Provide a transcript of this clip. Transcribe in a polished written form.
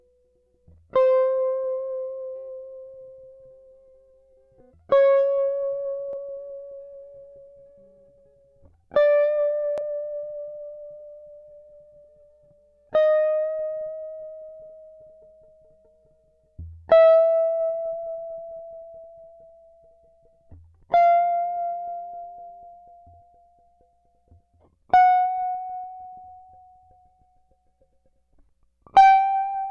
(no speech)